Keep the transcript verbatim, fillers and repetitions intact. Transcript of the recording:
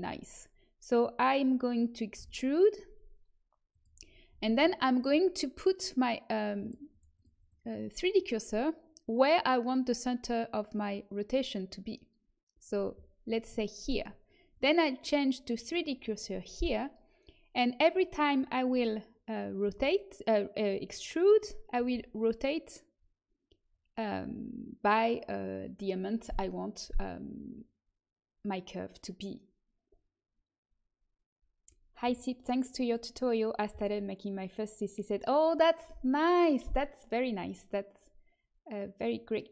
nice. So I'm going to extrude, and then I'm going to put my um, uh, three D cursor where I want the center of my rotation to be. So let's say here. Then I change to three D cursor here, and every time I will uh, rotate, uh, uh, extrude, I will rotate um, by uh, the amount I want um, my curve to be. Hi Sip, thanks to your tutorial, I started making my first C C set. Oh, that's nice. That's very nice. That's uh, very great.